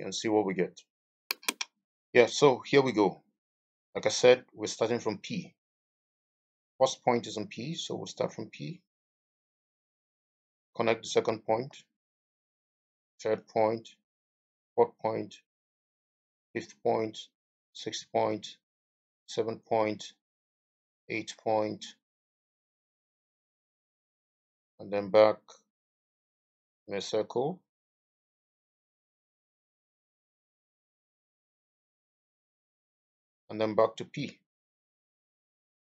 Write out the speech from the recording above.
and see what we get. Yeah, so here we go. Like I said, we're starting from P. First point is on P, so we'll start from P. Connect the second point, third point, fourth point, fifth point, sixth point, seventh point, eighth point, and then back in a circle. And then back to P.